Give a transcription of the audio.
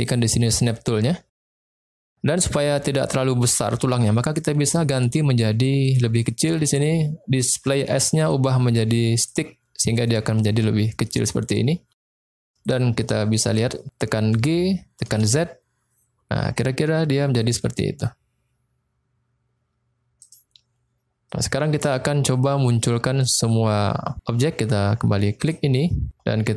Ikan di sini snap toolnya. Dan supaya tidak terlalu besar tulangnya, maka kita bisa ganti menjadi lebih kecil di sini. Display S-nya ubah menjadi stick sehingga dia akan menjadi lebih kecil seperti ini. Dan kita bisa lihat tekan G, tekan Z. Nah, kira-kira dia menjadi seperti itu. Nah, sekarang kita akan coba munculkan semua objek. Kita kembali klik ini dan kita